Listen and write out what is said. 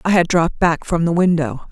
I had dropped back from the window.